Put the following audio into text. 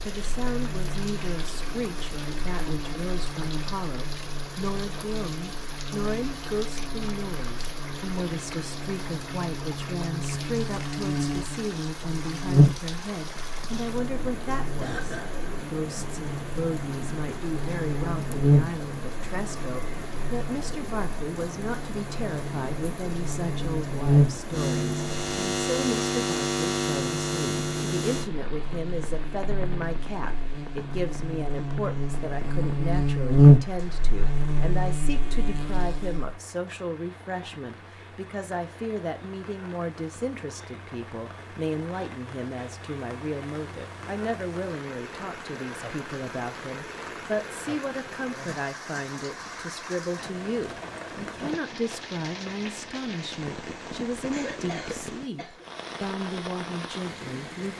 For the sound was neither a screech like that which rose from the hollow, nor a groan, nor any ghostly noise. I noticed a streak of white which ran straight up towards the ceiling from behind her head, and I wondered what that was. Ghosts and bogies might be very well for the island of Tresco, but Mr. Barclay was not to be terrified with any such old wives' stories, and so Mr. Barclay fell asleep. To be intimate with him is a feather in my cap. It gives me an importance that I couldn't naturally attend to, and I seek to deprive him of social refreshment, because I fear that meeting more disinterested people may enlighten him as to my real motive. I never willingly talk to these people about him, but see what a comfort I find it to scribble to you. I cannot describe my astonishment. She was in a deep sleep, bound the water gently,